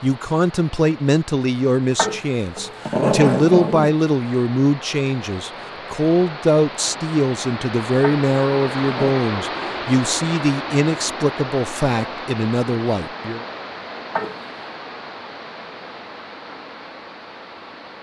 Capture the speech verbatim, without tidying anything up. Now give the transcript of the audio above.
You contemplate mentally your mischance, until little by little your mood changes. Cold doubt steals into the very marrow of your bones. You see the inexplicable fact in another light.